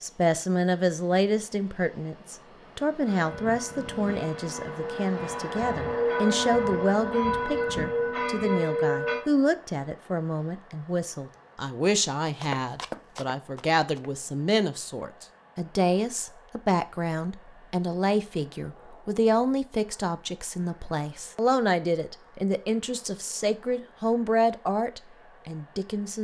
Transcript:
Specimen of his latest impertinence, Torpenhow thrust the torn edges of the canvas together and showed the well-groomed picture to the Nilghai, who looked at it for a moment and whistled. I wish I had, but I forgathered with some men of sorts. A dais, a background, and a lay figure were the only fixed objects in the place. Alone I did it, in the interest of sacred, homebred art and Dickinson's